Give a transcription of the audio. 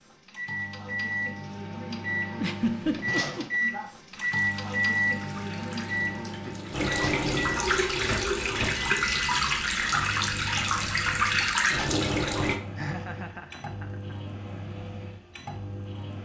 (no speech)